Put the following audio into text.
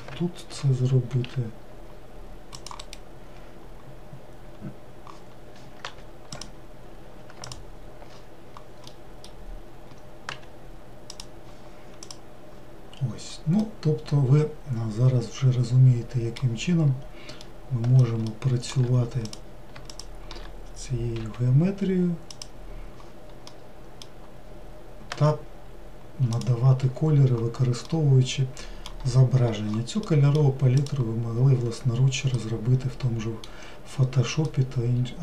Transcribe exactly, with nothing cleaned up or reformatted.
тут це зробити. Ось. Ну, тобто ви зараз вже розумієте, яким чином ми можемо працювати цією геометрією та надавати кольори, використовуючи зображення. Цю кольорову палітру ви могли власноруч розробити в тому ж фотошопі та